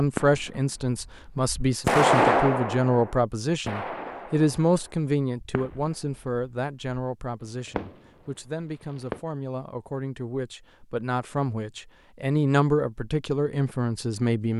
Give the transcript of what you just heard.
one fresh instance must be sufficient to prove a general proposition, it is most convenient to at once infer that general proposition, which then becomes a formula according to which, but not from which, any number of particular inferences may be made.